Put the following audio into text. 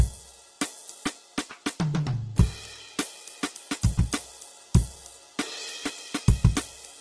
(no speech)